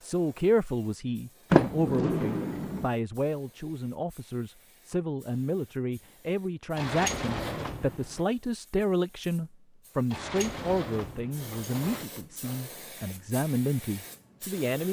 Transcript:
So careful was he, overlooking, by his well-chosen officers, civil and military, every transaction, that the slightest dereliction from the straight order of things was immediately seen and examined into. To the enemy